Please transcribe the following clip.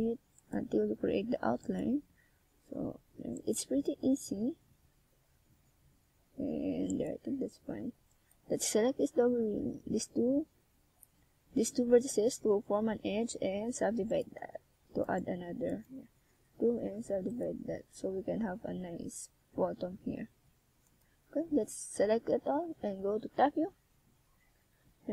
it until you create the outline. So it's pretty easy, and I think that's fine. Let's select these two vertices to form an edge and subdivide that to add another 2 and subdivide that, so we can have a nice bottom here. Okay, let's select it all and go to top view.